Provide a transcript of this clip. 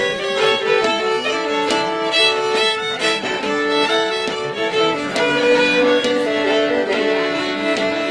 (no speech)